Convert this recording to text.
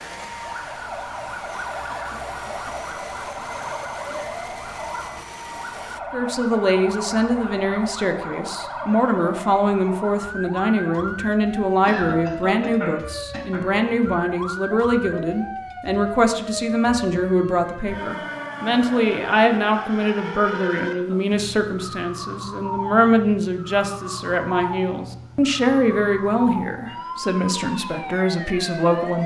First of the ladies ascended the veneering staircase. Mortimer, following them forth from the dining room, turned into a library of brand new books, in brand new bindings liberally gilded, and requested to see the messenger who had brought the paper. Mentally, I have now committed a burglary under the meanest circumstances, and the myrmidons of justice are at my heels. "Sherry very well here," said Mr. Inspector as a piece of local